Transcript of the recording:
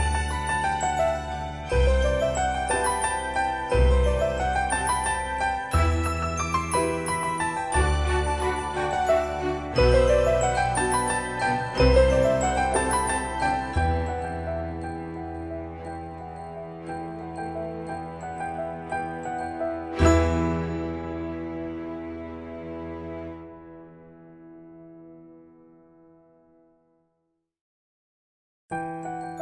(no speech)